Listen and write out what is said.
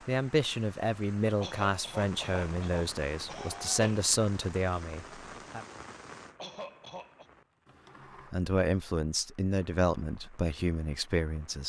The ambition of every middle-class French home in those days was to send a son to the army, and were influenced in their development by human experiences.